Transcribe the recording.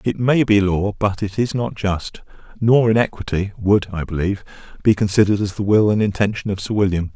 It may be law, but it is not just, nor in equity would, I believe, be considered as the will and intention of Sir William.